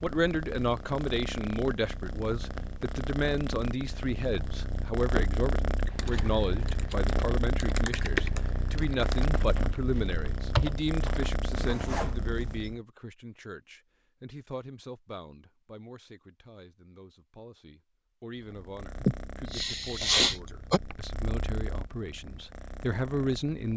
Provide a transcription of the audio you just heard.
What rendered an accommodation more desperate was, that the demands on these 3 heads, however exorbitant, were acknowledged by the parliamentary commissioners to be nothing but preliminaries. He deemed bishops essential to the very being of a Christian church, and he thought himself bound, by more sacred ties than those of policy, or even of honor, to the support of that order. Military operations. There have arisen in